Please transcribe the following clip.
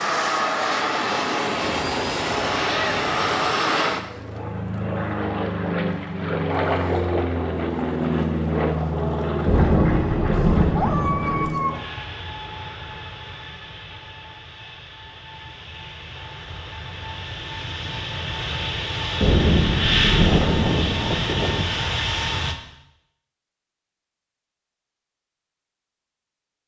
(no speech)